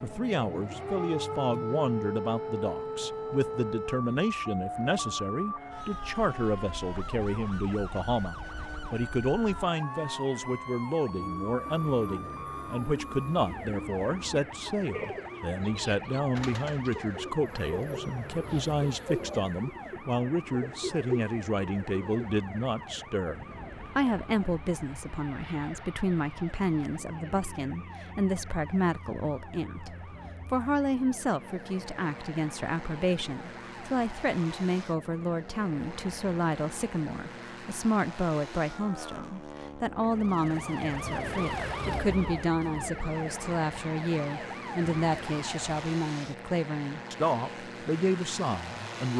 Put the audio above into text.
For 3 hours, Phileas Fogg wandered about the docks, with the determination, if necessary, to charter a vessel to carry him to Yokohama. But he could only find vessels which were loading or unloading, and which could not, therefore, set sail. Then he sat down behind Richard's coattails and kept his eyes fixed on them, while Richard, sitting at his writing table, did not stir. I have ample business upon my hands between my companions of the buskin and this pragmatical old aunt, for Harley himself refused to act against her approbation, till I threatened to make over Lord Townley to Sir Lydell Sycamore, a smart beau at Brighthelmstone, that all the mammas and aunts are afraid of. It couldn't be done, I suppose, till after a year, and in that case she shall be married at Clavering. Stop! They gave a sigh, and